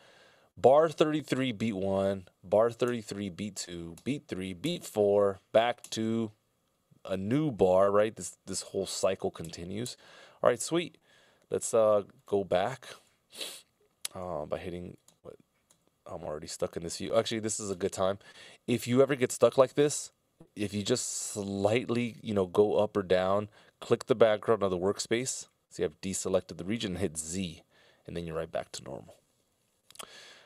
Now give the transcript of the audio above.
Bar 33, beat 1, bar 33, beat 2, beat 3, beat 4, back to a new bar, right? This whole cycle continues. All right, sweet. Let's go back by hitting what I'm already stuck in this view. Actually, this is a good time. If you ever get stuck like this, if you just slightly, go up or down, click the background of the workspace. See, I've deselected the region and hit Z, and then you're right back to normal.